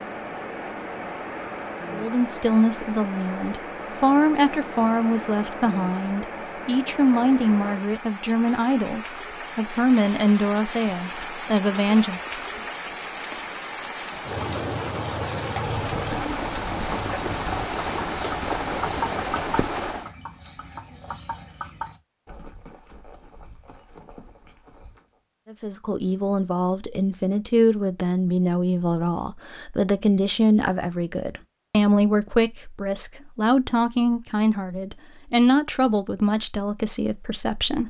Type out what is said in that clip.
buried in stillness of the land, farm after farm was left behind, each reminding Margaret of German idols, of Hermann and Dorothea, of Evangel. Physical evil involved in finitude would then be no evil at all, but the condition of every good. Family were quick, brisk, loud-talking, kind-hearted, and not troubled with much delicacy of perception.